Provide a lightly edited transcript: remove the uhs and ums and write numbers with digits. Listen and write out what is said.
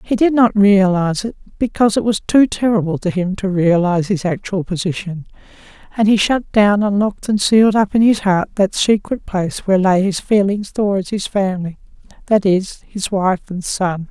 He did not realise it because it was too terrible to him to realise his actual position, and he shut down and locked and sealed up in his heart that secret place where lay his feelings towards his family, that is, his wife and son.